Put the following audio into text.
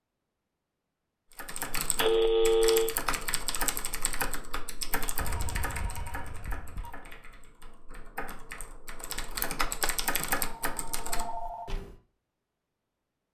(no speech)